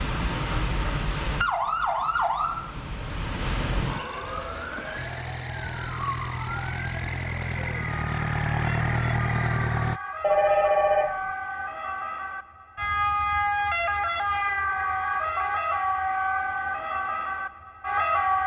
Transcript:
(no speech)